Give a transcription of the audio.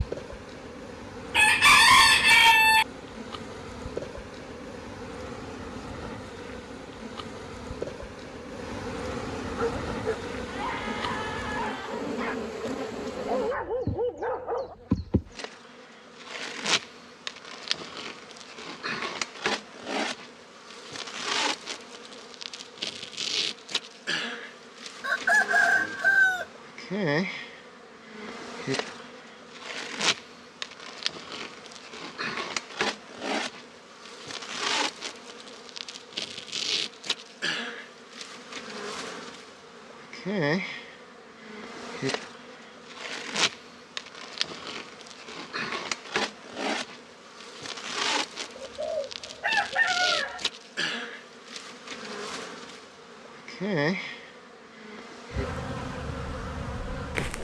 Okay. Okay. Okay.